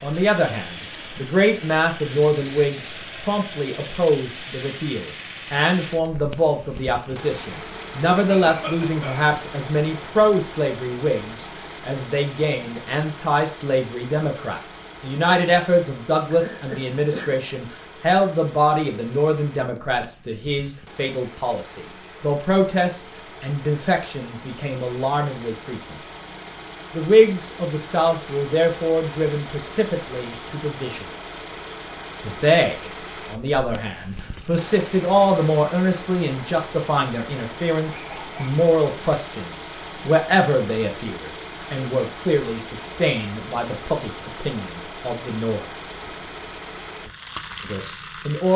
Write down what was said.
On the other hand, the great mass of northern Whigs promptly opposed the repeal and formed the bulk of the opposition, nevertheless losing perhaps as many pro-slavery Whigs as they gained anti-slavery Democrats. The united efforts of Douglas and the administration held the body of the Northern Democrats to his fatal policy, though protests and defections became alarmingly frequent. The Whigs of the South were therefore driven precipitately to division. But they, on the other hand, persisted all the more earnestly in justifying their interference in moral questions wherever they appeared, and were clearly sustained by the public opinion of the North. In